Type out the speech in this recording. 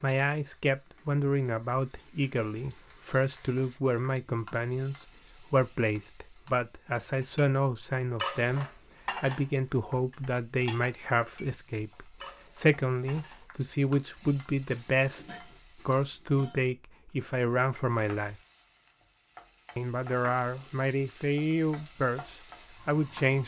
My eyes kept wandering about eagerly, first to look where my companions were placed, but as I saw no sign of them, I began to hope that they might have escaped. Secondly, to see which would be the best course to take if I ran for my life. But there are mighty few birds I would change